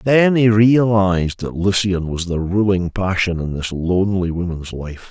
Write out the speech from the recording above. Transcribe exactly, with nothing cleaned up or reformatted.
Then he realised that Lucian was the ruling passion in this lonely woman's life.